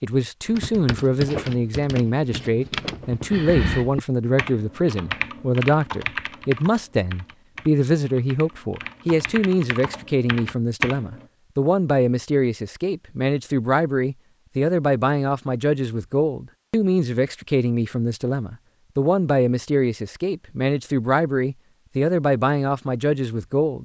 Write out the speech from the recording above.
It was too soon for a visit from the examining magistrate, and too late for one from the director of the prison, or the doctor. It must, then, be the visitor he hoped for. He has two means of extricating me from this dilemma. The one by a mysterious escape, managed through bribery, the other by buying off my judges with gold. Two means of extricating me from this dilemma. The one by a mysterious escape, managed through bribery, the other by buying off my judges with gold.